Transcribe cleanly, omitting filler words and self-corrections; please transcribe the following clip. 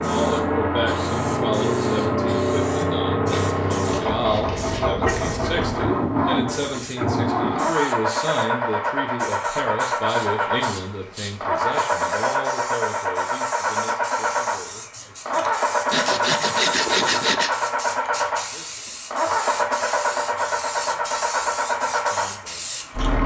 Perfection, well, it's 1759. Well, 1760. And in 1763 was signed the Treaty of Paris, by which England obtained possession of all the territory east of the Mississippi River, except this was the time when